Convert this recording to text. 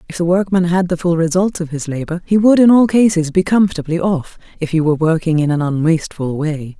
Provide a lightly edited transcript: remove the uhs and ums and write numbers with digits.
If the workman had the full results of his labour, he would in all cases be comfortably off, if he were working in an unwasteful way.